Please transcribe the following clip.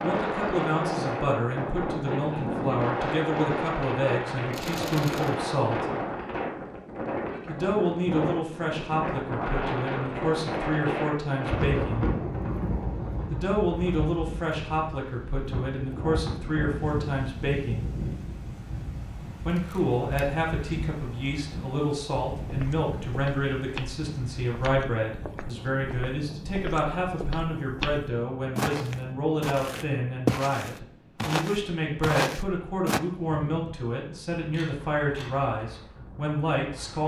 Melt a couple of ounces of butter and put to the milk and flour together with a couple of eggs and a teaspoonful of salt. The dough will need a little fresh hop liquor put to it in the course of 3 or 4 times baking. The dough will need a little fresh hop liquor put to it in the course of 3 or 4 times baking. When cool, add half a teacup of yeast, a little salt, and milk to render it of the consistency of rye bread. What is very good is to take about half a pound of your bread dough when risen and roll it out thin and dry it. When you wish to make bread, put a quart of lukewarm milk to it, set it near the fire to rise. When light, scald